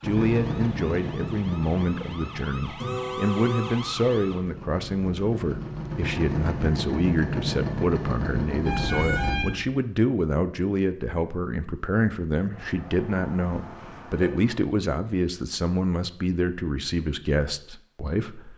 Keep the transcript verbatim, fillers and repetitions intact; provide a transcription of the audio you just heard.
Juliet enjoyed every moment of the journey, and would have been sorry when the crossing was over, if she had not been so eager to set foot upon her native soil. What she would do without Juliet to help her in preparing for them, she did not know, but at least it was obvious that someone must be there to receive his guests. Wife?